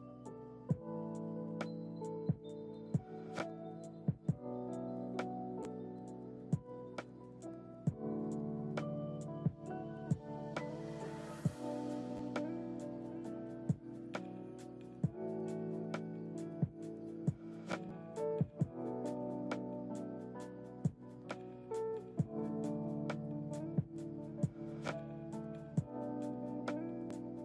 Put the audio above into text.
(no speech)